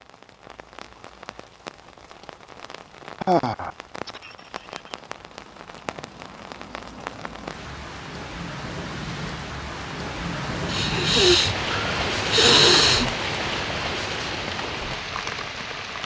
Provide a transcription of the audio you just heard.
(no speech)